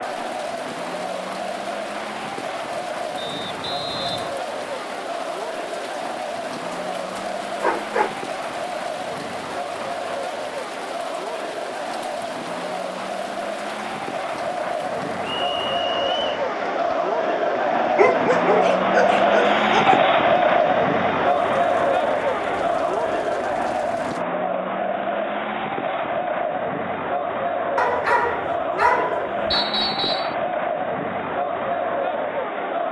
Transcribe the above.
(no speech)